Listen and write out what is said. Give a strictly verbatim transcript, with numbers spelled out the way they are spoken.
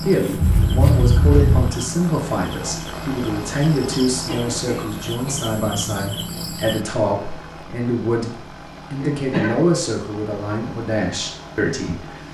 If one was called upon to simplify this, he would retain the two small circles joined side by side at the top and would indicate the lower circle with a line or dash. thirty.